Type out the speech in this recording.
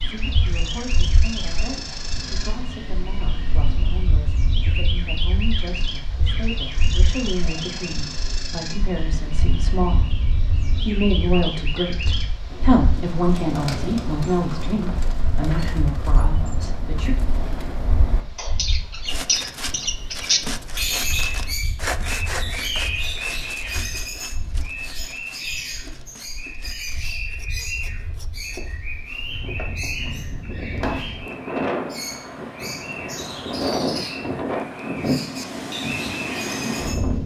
Ce qui est le rôle de Canada to God set the man brought him homeless, so that he had only just left the stable, which remained in between, by comparison seemed small. He made loyalty great. Hell, if one can't always eat, one can always drink. A maximum for all of us, the truth.